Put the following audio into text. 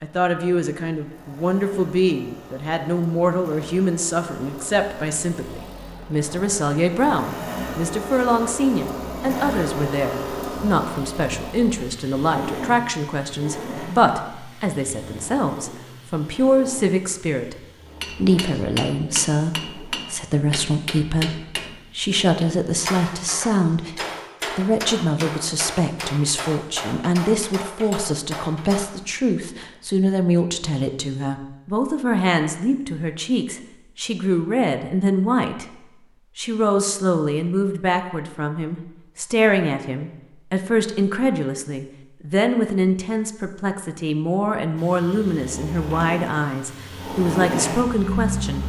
I thought of you as a kind of wonderful being that had no mortal or human suffering except by sympathy. Mr. Rassellier Brown, Mr. Furlong Sr., and others were there, not from special interest in the light or traction questions, but, as they said themselves, from pure civic spirit. "Leave her alone, sir," said the restaurant keeper. "She shudders at the slightest sound. The wretched mother would suspect a misfortune, and this would force us to confess the truth sooner than we ought to tell it to her." Both of her hands leaped to her cheeks. She grew red and then white. She rose slowly and moved backward from him, staring at him, at first incredulously, then with an intense perplexity more and more luminous in her wide eyes. It was like a spoken question,